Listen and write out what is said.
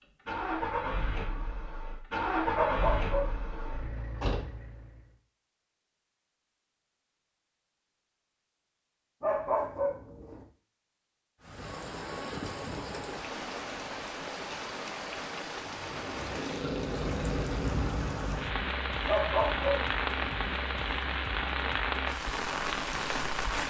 (no speech)